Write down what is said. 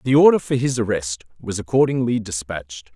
The order for his arrest was accordingly dispatched.